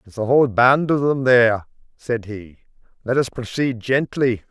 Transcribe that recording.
"There's a whole band of them there," said he. "Let us proceed gently.